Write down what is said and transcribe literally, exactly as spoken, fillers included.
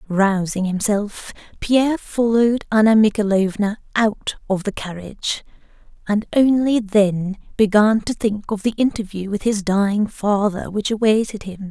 Rousing himself, Pierre followed Anna Mikhaïlovna out of the carriage, and only then began to think of the interview with his dying father which awaited him.